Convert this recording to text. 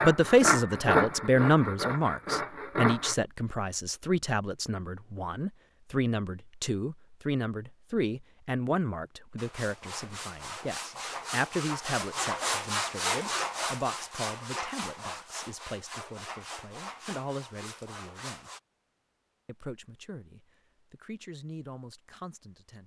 But the faces of the tablets bear numbers or marks, and each set comprises 3 tablets numbered 1, 3 numbered 2, 3 numbered 3, and 1 marked with a character signifying guess. After these tablet sets have been distributed, a box called the tablet box is placed before the first player, and all is ready for the real run. Approach maturity, the creatures need almost constant attention.